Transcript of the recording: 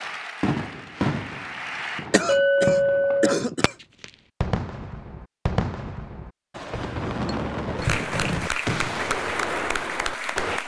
(no speech)